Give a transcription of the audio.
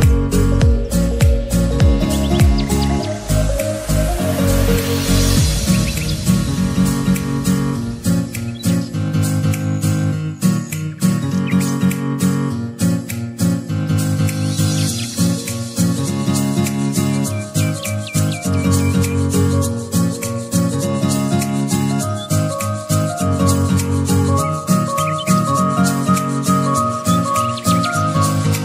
(no speech)